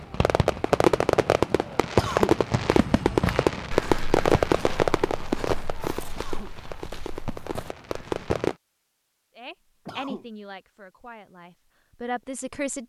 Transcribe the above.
Anything you like for a quiet life, but up this accursed